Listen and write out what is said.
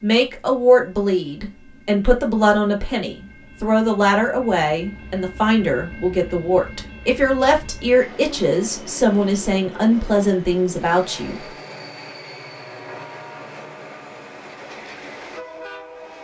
Make a wart bleed and put the blood on a penny. Throw the latter away and the finder will get the wart. If your left ear itches, someone is saying unpleasant things about you.